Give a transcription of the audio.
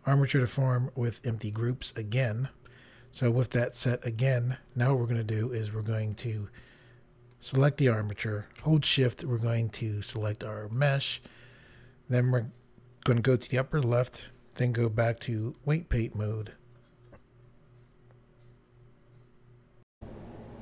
armature to form with empty groups again. So with that set again, now what we're going to do is we're going to select the armature, hold shift, we're going to select our mesh, then we're going to go to the upper left, then go back to weight paint mode.